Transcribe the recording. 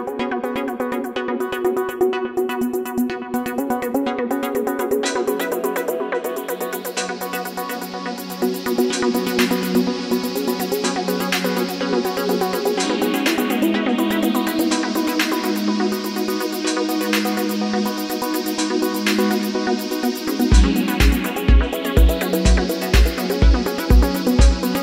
(no speech)